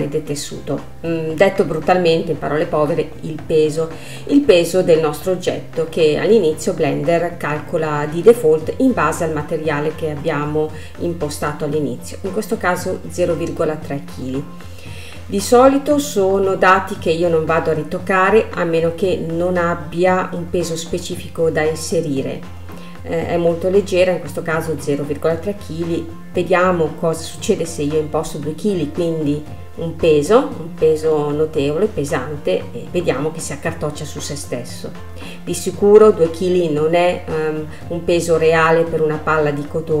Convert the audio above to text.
del tessuto. Detto brutalmente, in parole povere, il peso del nostro oggetto, che all'inizio Blender calcola di default in base al materiale che abbiamo impostato all'inizio, in questo caso 0,3 kg. Di solito sono dati che io non vado a ritoccare a meno che non abbia un peso specifico da inserire. È molto leggera, in questo caso 0,3 kg. Vediamo cosa succede se io imposto 2 kg, quindi un peso notevole, pesante, e vediamo che si accartoccia su se stesso. Di sicuro 2 kg non è un peso reale per una palla di cotone.